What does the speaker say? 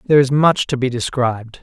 There is much to be described.